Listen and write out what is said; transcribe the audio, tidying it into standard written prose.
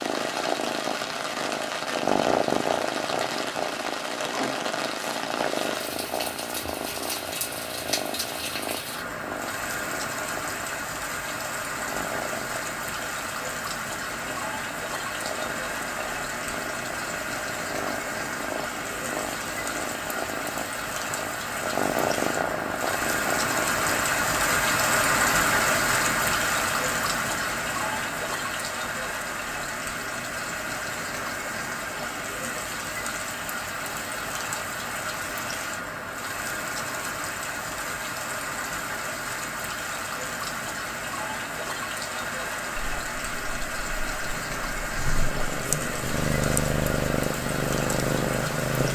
(no speech)